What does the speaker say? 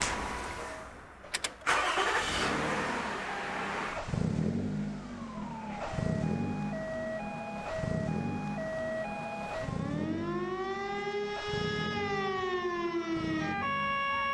(no speech)